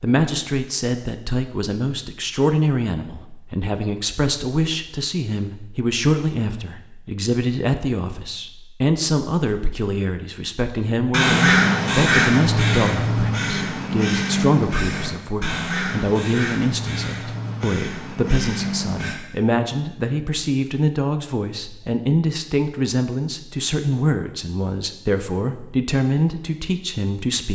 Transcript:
The magistrate said that Tyke was a most extraordinary animal, and having expressed a wish to see him, he was shortly after exhibited at the office; and some other peculiarities respecting him were that the domestic dog, perhaps, gives stronger proofs of working, and I will give an instance of it. The peasant's son imagined that he perceived in the dog's voice an indistinct resemblance to certain words, and was, therefore, determined to teach him to speak.